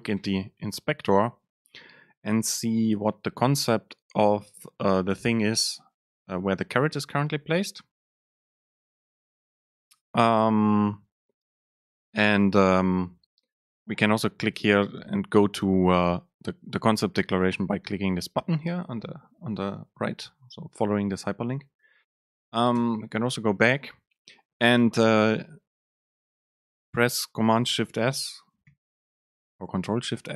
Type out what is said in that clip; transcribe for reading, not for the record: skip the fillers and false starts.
in the inspector and see what the concept of the thing is where the carrot is currently placed. We can also click here and go to the concept declaration by clicking this button here on the right, so following this hyperlink. We can also go back and press Command-Shift-S or Control-Shift-S